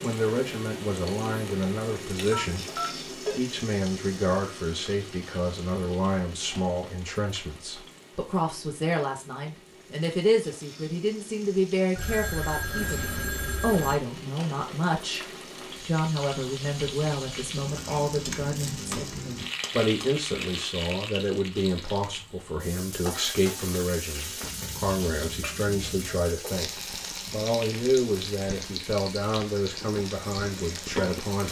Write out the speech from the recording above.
When the regiment was aligned in another position, each man's regard for his safety caused another line of small entrenchments. But Crofts was there last night, and if it is a secret, he didn't seem to be very careful about keeping it. Oh, I don't know, not much. John, however, remembered well at this moment all that the gardener had said to him. But he instantly saw that it would be impossible for him to escape from the regiment. Conrad, he strenuously tried to think. But all he knew was that if he fell down, those coming behind would tread upon him.